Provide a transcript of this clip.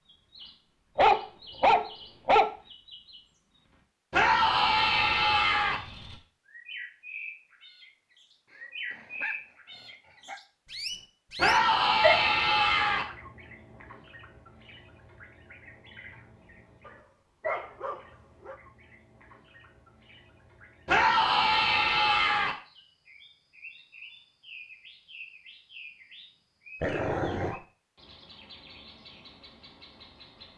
(no speech)